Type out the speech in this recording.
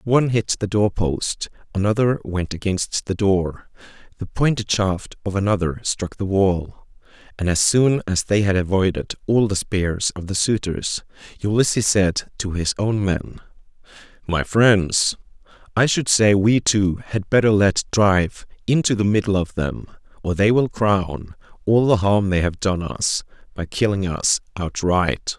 One hit the doorpost, another went against the door. The pointed shaft of another struck the wall. And as soon as they had avoided all the spears of the suitors, Ulysses said to his own men, "My friends, I should say we two had better let drive into the middle of them, or they will crown all the harm they have done us by killing us outright."